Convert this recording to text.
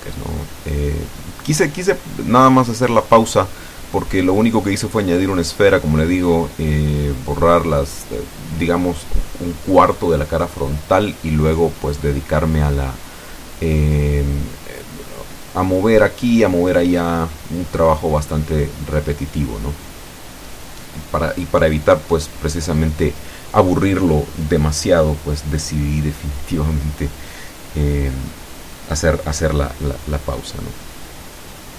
¿no? Quise nada más hacer la pausa porque lo único que hice fue añadir una esfera, como le digo, borrar digamos un cuarto de la cara frontal y luego pues dedicarme a a mover aquí, a mover allá, un trabajo bastante repetitivo, ¿no? Para evitar pues precisamente aburrirlo demasiado, pues decidí definitivamente hacer la pausa, ¿no?